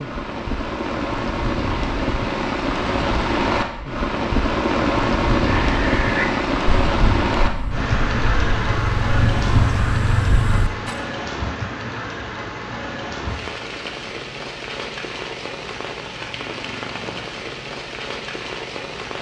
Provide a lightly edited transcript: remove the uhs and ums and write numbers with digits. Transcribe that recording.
(no speech)